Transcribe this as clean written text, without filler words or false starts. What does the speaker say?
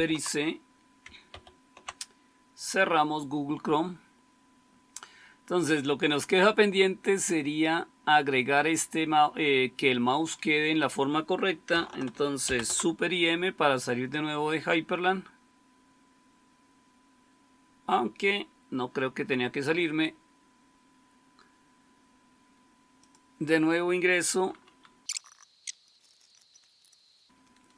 Dice, cerramos Google Chrome. Entonces lo que nos queda pendiente sería agregar que el mouse quede en la forma correcta. Entonces Super IM para salir de nuevo de Hyperland, aunque no creo que tenía que salirme. De nuevo ingreso